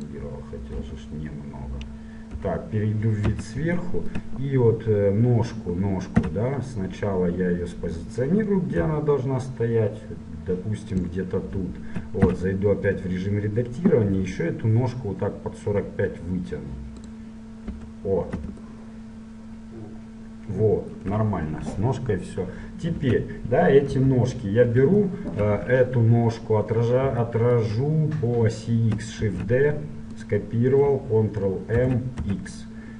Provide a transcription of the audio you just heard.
хотел же немного. Так, перейду в вид сверху. И вот ножку, да, сначала я ее спозиционирую, где она должна стоять. Допустим, где-то тут. Вот, зайду опять в режим редактирования. Еще эту ножку вот так под 45 вытяну. О. Вот, нормально, с ножкой все. Теперь, да, эти ножки я беру, эту ножку отражу по оси X, Shift-D, скопировал, Ctrl-M, X.